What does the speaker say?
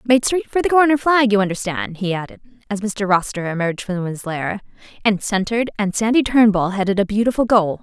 Made straight for the corner flag, you understand, he added, as Mr. Rossiter emerged from his lair, and centered, and Sandy Turnbull headed a beautiful goal,